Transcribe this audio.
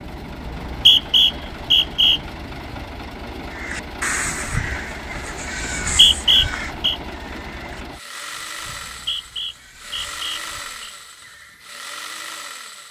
(no speech)